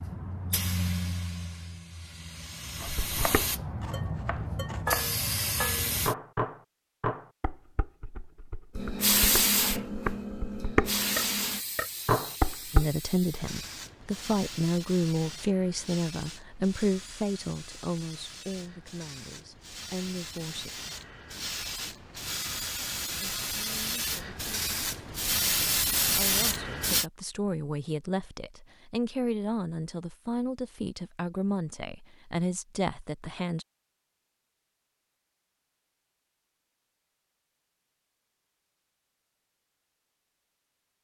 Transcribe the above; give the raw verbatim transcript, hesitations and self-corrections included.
that attended him. The fight now grew more furious than ever and proved fatal to almost all the commanders and their forces. Al-Wasir picked up the story where he had left it and carried it on until the final defeat of Agramante and his death at the hands